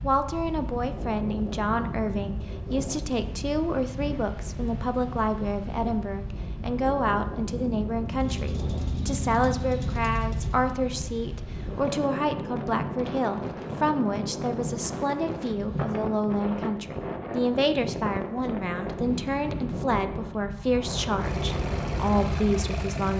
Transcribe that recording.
Walter and a boyfriend named John Irving used to take 2 or 3 books from the public library of Edinburgh and go out into the neighboring country, to Salisbury Crags, Arthur's Seat, or to a height called Blackford Hill, from which there was a splendid view of the lowland country. The invaders fired 1 round, then turned and fled before a fierce charge. All pleased with his long